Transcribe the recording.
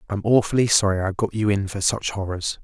I'm awfully sorry I got you in for such horrors.